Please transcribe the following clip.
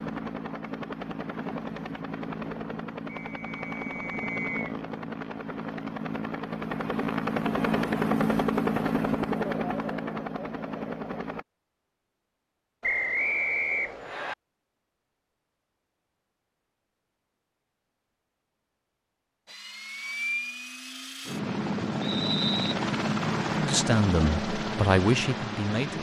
Understand them, but I wish he could be made to